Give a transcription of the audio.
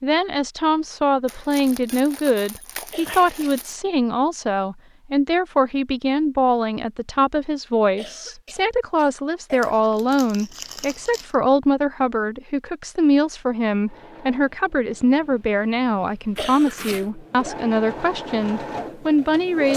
Then, as Tom saw the playing did no good, he thought he would sing also, and therefore he began bawling at the top of his voice. Santa Claus lives there all alone, except for Old Mother Hubbard, who cooks the meals for him, and her cupboard is never bare now, I can promise you. Ask another question. When Bunny raised